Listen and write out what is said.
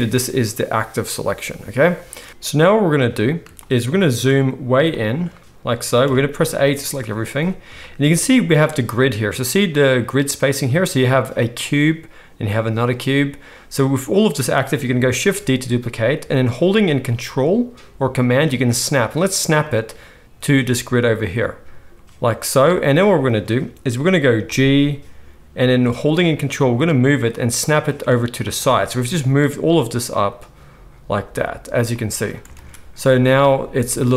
This is the active selection, okay? So now what we're gonna do is we're gonna zoom way in, like so. We're gonna press A to select everything. And you can see we have the grid here. So see the grid spacing here? So you have a cube and you have another cube. So with all of this active, you're gonna go Shift D to duplicate, and then holding in Control or Command, you can snap. And let's snap it to this grid over here, like so. And then what we're gonna do is we're gonna go G, and then holding in Control, we're gonna move it and snap it over to the side. So we've just moved all of this up like that, as you can see. So now it's a little